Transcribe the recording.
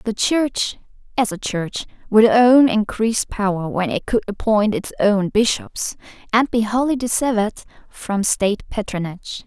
The Church, as a church, would own increased power when it could appoint its own bishops and be wholly dissevered from state patronage.